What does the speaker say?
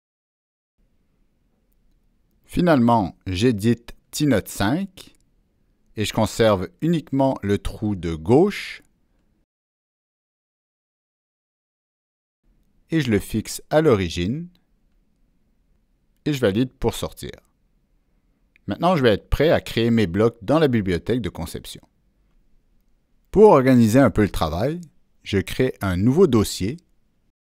Finalement, j'édite T-Note 5 et je conserve uniquement le trou de gauche et je le fixe à l'origine et je valide pour sortir. Maintenant, je vais être prêt à créer mes blocs dans la bibliothèque de conception. Pour organiser un peu le travail, je crée un nouveau dossier